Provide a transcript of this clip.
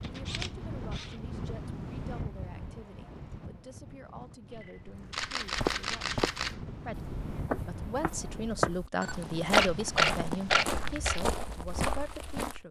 The effect of an eruption, these jets redouble their activity, but disappear altogether during the period of the eruption. Right. But when Citrinus looked at the head of his companion, he saw it was perfectly true.